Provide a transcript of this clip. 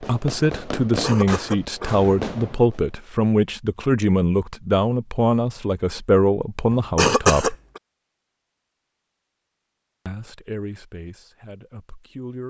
Opposite to the singing seat towered the pulpit, from which the clergyman looked down upon us like a sparrow upon the housetop. The vast airy space had a peculiar